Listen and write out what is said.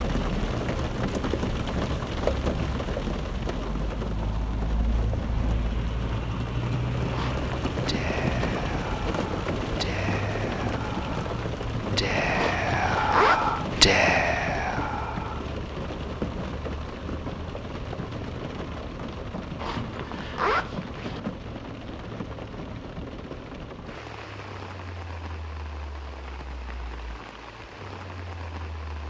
(no speech)